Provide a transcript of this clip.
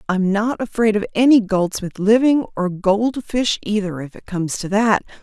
I'm not afraid of any Goldsmith Living or Goldfish either, if it comes to that.